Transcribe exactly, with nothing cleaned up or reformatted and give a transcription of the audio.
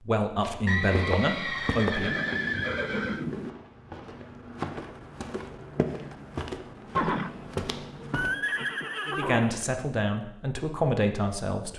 Well up in belladonna, opium. We began to settle down and to accommodate ourselves to